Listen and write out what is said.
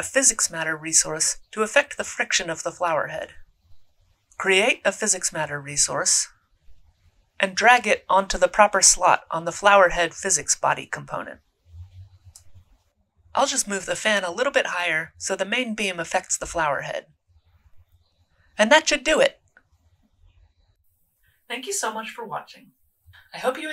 a physics matter resource to affect the friction of the flower head. Create a physics matter resource and drag it onto the proper slot on the flower head physics body component. I'll just move the fan a little bit higher so the main beam affects the flower head. And that should do it! Thank you so much for watching. I hope you